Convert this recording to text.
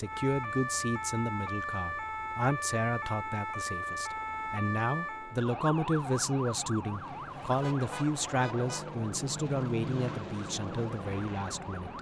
secured good seats in the middle car. Aunt Sarah thought that the safest. And now, the locomotive whistle was tooting, calling the few stragglers who insisted on waiting at the beach until the very last minute.